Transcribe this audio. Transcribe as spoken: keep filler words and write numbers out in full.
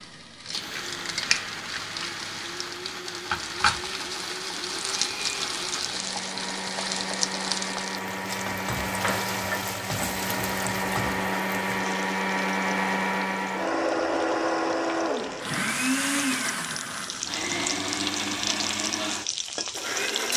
(no speech)